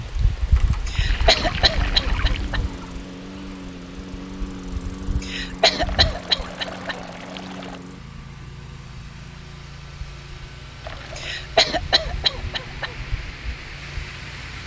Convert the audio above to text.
(no speech)